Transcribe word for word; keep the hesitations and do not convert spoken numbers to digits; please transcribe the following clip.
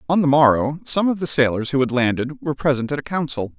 On the morrow, some of the sailors who had landed were present at a council.